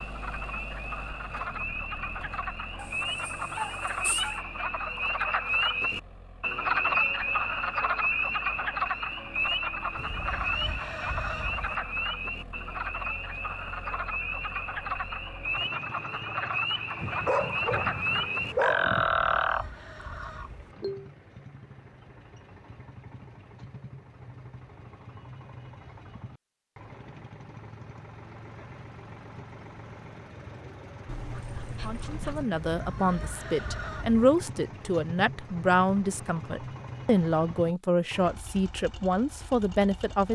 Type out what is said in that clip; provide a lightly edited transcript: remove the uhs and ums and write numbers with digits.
Conscience of another upon the spit and roasted to a nut brown discomfort. In-law going for a short sea trip once for the benefit of